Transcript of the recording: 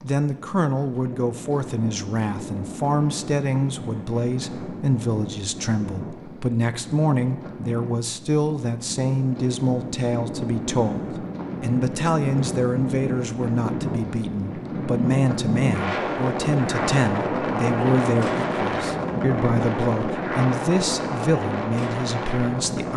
Then the colonel would go forth in his wrath, and farmsteadings would blaze, and villages tremble. But next morning there was still that same dismal tale to be told. In battalions their invaders were not to be beaten, but man to man, or 10 to 10, they were their equals, feared by the blow, and this villain made his appearance the